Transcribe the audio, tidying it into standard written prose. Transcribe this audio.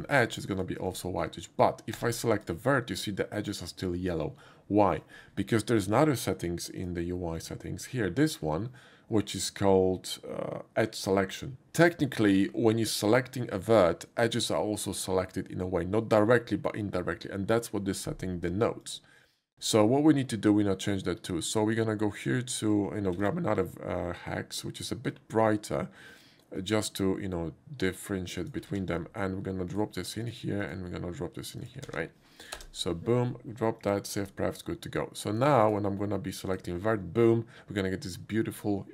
edge is going to be also whitish. But if I select the vert, you see the edges are still yellow. Why? Because there's another settings in the UI settings here, this one, which is called edge selection. Technically, when you're selecting a vert, edges are also selected in a way, not directly, but indirectly. And that's what this setting denotes. So what we need to do, we're going to change that too. So we're going to go here to, grab another hex, which is a bit brighter, just to, differentiate between them. And we're going to drop this in here, and we're going to drop this in here, right? So boom, drop that, save prefs, good to go. So now when I'm going to be selecting vert, boom, we're going to get this beautiful